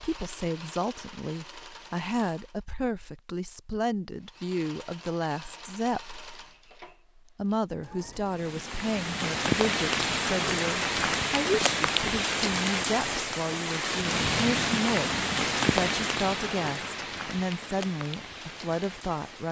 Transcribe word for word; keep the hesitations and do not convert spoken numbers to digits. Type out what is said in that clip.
people say exultantly, I had a perfectly splendid view of the last Zepp. A mother whose daughter was paying her a visit said to her, I wish you could have seen the Zepps while you were here. Here she knelt. The Duchess felt aghast, and then suddenly a flood of thought